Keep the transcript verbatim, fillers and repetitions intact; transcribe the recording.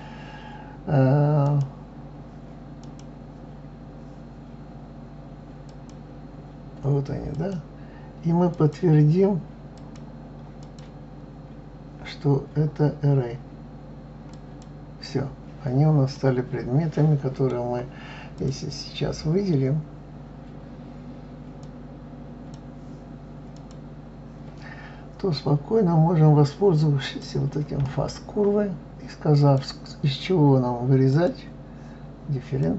Uh, вот они, да? И мы подтвердим, что это array. Все. Они у нас стали предметами, которые мы, если сейчас выделим, то спокойно можем воспользоваться вот этим fast курвой и сказав, из чего нам вырезать different